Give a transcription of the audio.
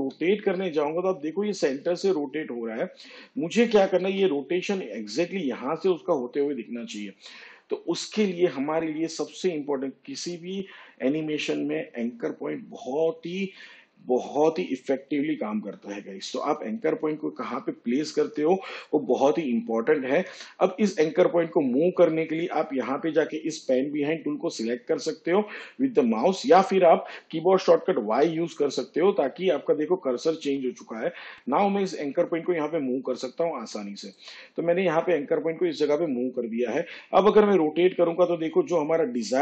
Rotate करने जाऊंगा तो आप देखो ये सेंटर से रोटेट हो रहा है, मुझे क्या करना है, ये रोटेशन एग्जैक्टली यहां से उसका होते हुए दिखना चाहिए। तो उसके लिए हमारे लिए सबसे इंपॉर्टेंट, किसी भी एनिमेशन में एंकर पॉइंट बहुत ही इफेक्टिवली काम करता है गाइस। तो आप एंकर पॉइंट को कहाँ पे प्लेस करते हो वो बहुत ही इंपॉर्टेंट है। अब इस एंकर पॉइंट को मूव करने के लिए आप यहाँ पे जाके इस पेन बिहाइंड टूल को सिलेक्ट कर सकते हो विद द माउस, या फिर आप कीबोर्ड शॉर्टकट Y यूज कर सकते हो, ताकि आपका देखो कर्सर चेंज हो चुका है। नाउ मैं इस एंकर पॉइंट को यहाँ पे मूव कर सकता हूँ आसानी से। तो मैंने यहाँ पे एंकर पॉइंट को इस जगह पे मूव कर दिया है। अब अगर मैं रोटेट करूंगा तो देखो जो हमारा डिजायर